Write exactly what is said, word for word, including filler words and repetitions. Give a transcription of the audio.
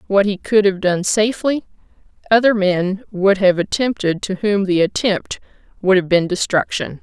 what he could have done safely, other men would have attempted to whom the attempt would have been destruction.